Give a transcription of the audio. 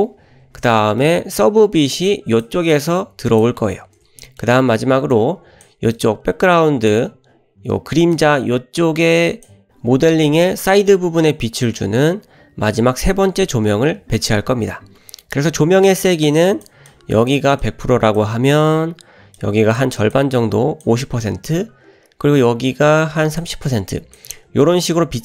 그 다음에 서브빗이 이쪽에서 들어올 거예요. 그 다음 마지막으로 이쪽 백그라운드 요 그림자 이쪽에 모델링의 사이드 부분에 빛을 주는 마지막 세 번째 조명을 배치할 겁니다. 그래서 조명의 세기는 여기가 100%라고 하면 여기가 한 절반 정도 50%, 그리고 여기가 한 30%, 요런 식으로